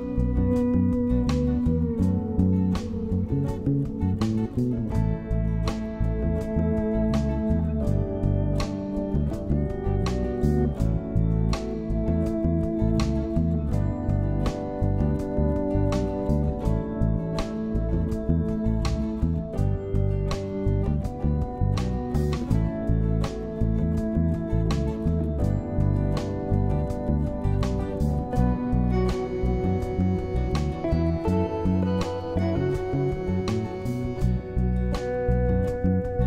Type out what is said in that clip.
(no speech)